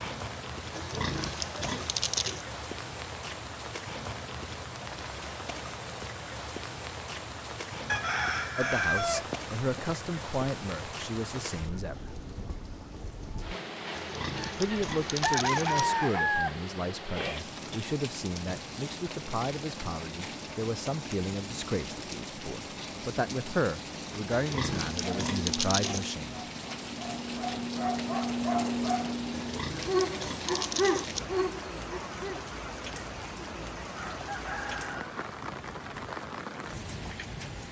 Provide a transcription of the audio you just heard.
At the house, in her accustomed quiet mirth, she was the same as ever. Could we have looked into the innermost spirit of Henry's life's present, we should have seen that, mixed with the pride of his poverty, there was some feeling of disgrace that he was poor, but that with her, regarding this matter, there was neither pride nor shame.